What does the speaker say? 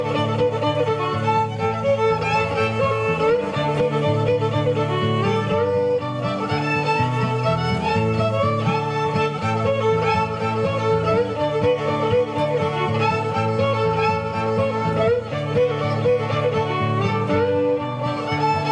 (no speech)